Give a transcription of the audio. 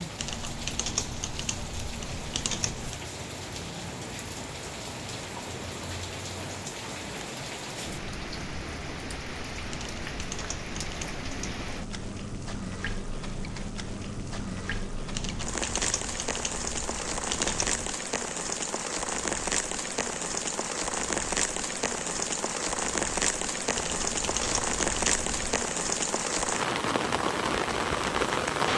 (no speech)